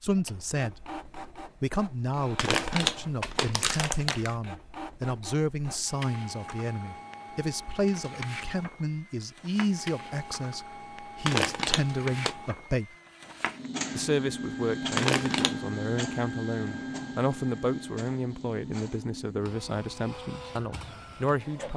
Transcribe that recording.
Sun Tzu said, "We come now to the question of encamping the army and observing signs of the enemy. If his place of encampment is easy of access, he is tendering a bait." The service was worked by individuals on their own account alone, and often the boats were only employed in the business of the riverside establishments. Nor a huge